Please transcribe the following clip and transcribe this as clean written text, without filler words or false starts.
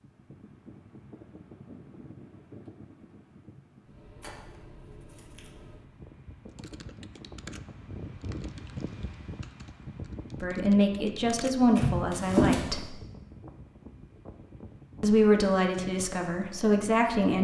And make it just as wonderful as I liked. As we were delighted to discover, so exacting and